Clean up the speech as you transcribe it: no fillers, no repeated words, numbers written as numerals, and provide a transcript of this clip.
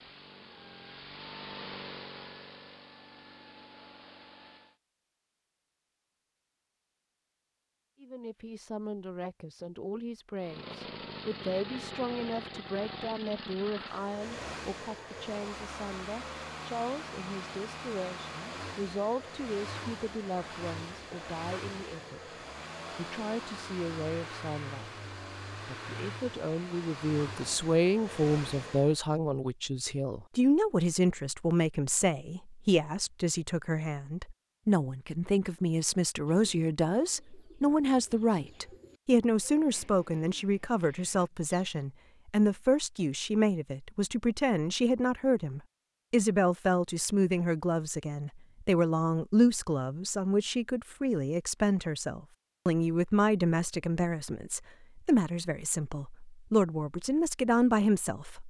Even if he summoned Arrakis and all his brains, would they be strong enough to break down that door of iron or cut the chains asunder? Charles, in his desperation, resolved to rescue the beloved ones or die in the effort. He tried to see a ray of sunlight, but the effort only revealed the swaying forms of those hung on Witch's Hill. "Do you know what his interest will make him say?" he asked as he took her hand. "No one can think of me as Mr. Rosier does. No one has the right." He had no sooner spoken than she recovered her self-possession, and the first use she made of it was to pretend she had not heard him. Isabel fell to smoothing her gloves again. They were long, loose gloves on which she could freely expend herself. "Telling you with my domestic embarrassments. The matter's very simple. Lord Warburton must get on by himself.